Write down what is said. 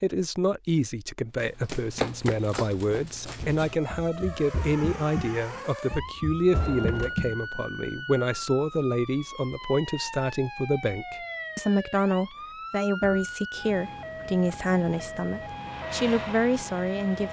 It is not easy to convey a person's manner by words, and I can hardly give any idea of the peculiar feeling that came upon me when I saw the ladies on the point of starting for the bank. Mrs. McDonald, that you're very sick here, putting his hand on his stomach. She looked very sorry and gave